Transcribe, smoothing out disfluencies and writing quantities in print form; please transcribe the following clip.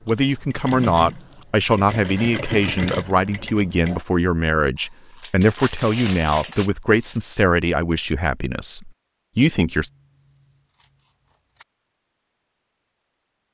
Whether you can come or not, I shall not have any occasion of writing to you again before your marriage, and therefore tell you now that with great sincerity I wish you happiness. You think you're